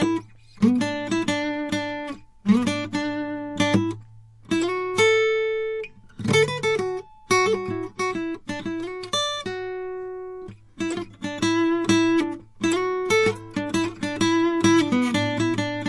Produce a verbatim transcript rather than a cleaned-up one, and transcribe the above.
(no speech)